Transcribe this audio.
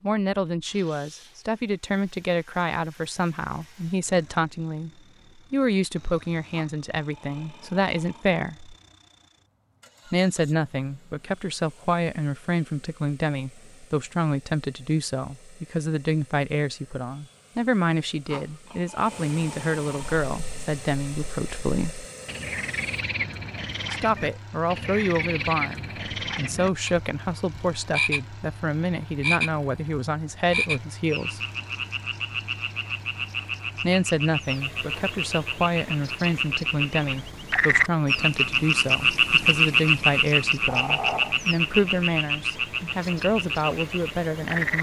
More nettled than she was, Steffi determined to get a cry out of her somehow, and he said tauntingly, "You are used to poking your hands into everything, so that isn't fair." Nan said nothing, but kept herself quiet and refrained from tickling Demi, though strongly tempted to do so, because of the dignified airs he put on. "Never mind if she did. It is awfully mean to hurt a little girl," said Demi reproachfully. "Stop it, or I'll throw you over the barn," and so shook and hustled poor Steffi that for a minute he did not know whether he was on his head or his heels. Nan said nothing, but kept herself quiet and refrained from tickling Demi, though strongly tempted to do so, because of the dignified airs he put on, and improved her manners, and having girls about will do it better than anything